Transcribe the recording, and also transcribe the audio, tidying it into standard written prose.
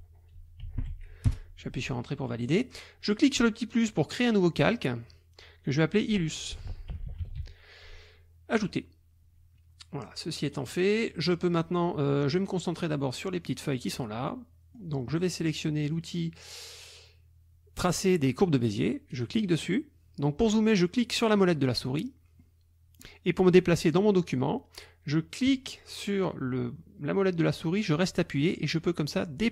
J'appuie sur Entrée pour valider. Je clique sur le petit plus pour créer un nouveau calque que je vais appeler Illus. Ajouter. Voilà, ceci étant fait, je peux maintenant, je vais me concentrer d'abord sur les petites feuilles qui sont là. Donc je vais sélectionner l'outil Tracer des courbes de Bézier. Je clique dessus. Donc pour zoomer, je clique sur la molette de la souris. Et pour me déplacer dans mon document, je clique sur la molette de la souris, je reste appuyé et je peux comme ça déplacer